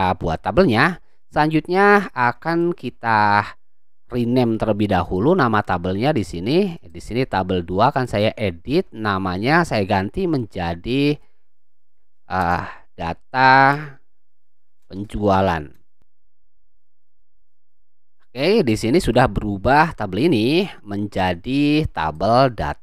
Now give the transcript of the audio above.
buat tabelnya. Selanjutnya akan kita rename terlebih dahulu nama tabelnya di sini. Di sini tabel 2 akan saya edit, namanya saya ganti menjadi data penjualan. Oke, di sini sudah berubah tabel ini menjadi tabel data